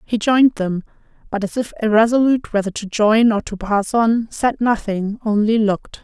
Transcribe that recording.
He joined them, but as if irresolute whether to join or to pass on, said nothing, only looked.